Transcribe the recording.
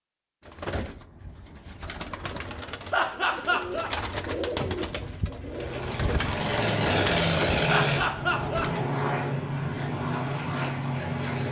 (no speech)